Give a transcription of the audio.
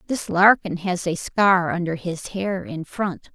This Larkin has a scar under his hair in front.